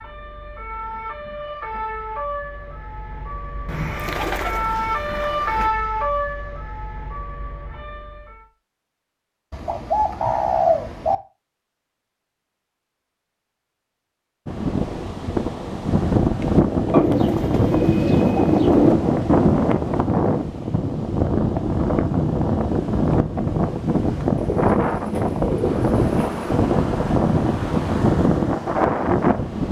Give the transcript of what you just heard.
(no speech)